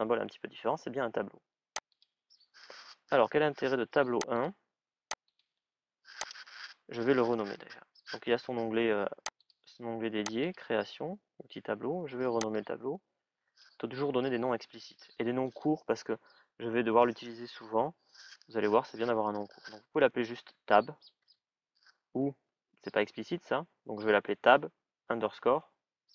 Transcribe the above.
symbole est un petit peu différent, c'est bien un tableau. Alors, quel est l'intérêt de tableau 1? Je vais le renommer déjà. Donc il y a son onglet dédié, création, outil tableau, je vais renommer le tableau. Il faut toujours donner des noms explicites et des noms courts parce que je vais devoir l'utiliser souvent. Vous allez voir, c'est bien d'avoir un nom court. Donc vous pouvez l'appeler juste tab, ou c'est pas explicite ça, donc je vais l'appeler tab underscore